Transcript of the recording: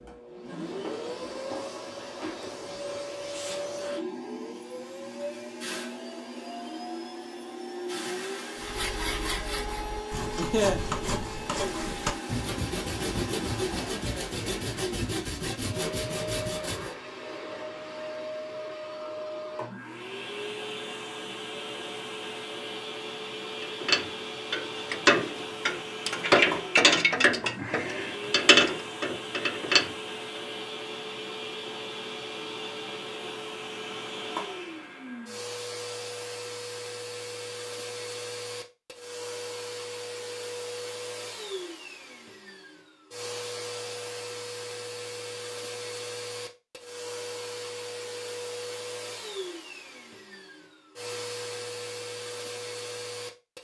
Yeah.